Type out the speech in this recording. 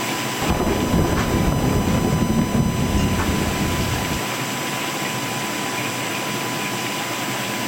(no speech)